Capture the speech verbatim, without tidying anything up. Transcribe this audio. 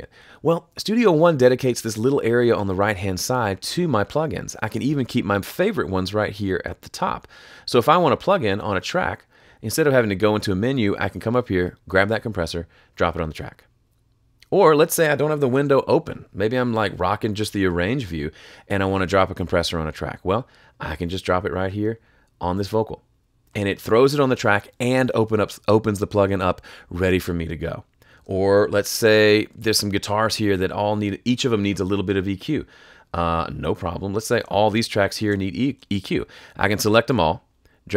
Well, Studio One dedicates this little area on the right-hand side to my plugins. I can even keep my favorite ones right here at the top. So if I want a plugin on a track, instead of having to go into a menu, I can come up here, grab that compressor, drop it on the track. Or let's say I don't have the window open. Maybe I'm like rocking just the arrange view and I want to drop a compressor on a track. Well, I can just drop it right here on this vocal. And it throws it on the track and open up, opens the plugin up ready for me to go. Or let's say there's some guitars here that all need, each of them needs a little bit of E Q. Uh, no problem. Let's say all these tracks here need E Q. I can select them all,